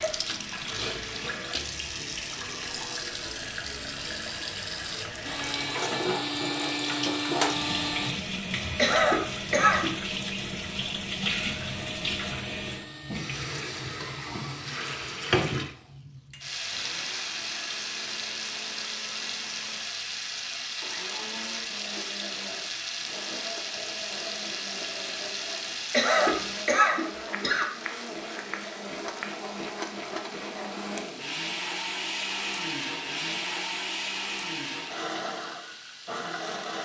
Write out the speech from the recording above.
(no speech)